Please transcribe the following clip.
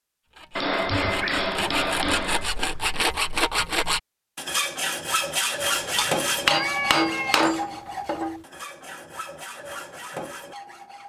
(no speech)